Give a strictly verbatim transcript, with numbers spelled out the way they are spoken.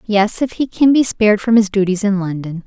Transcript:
Yes, if he can be spared from his duties in London.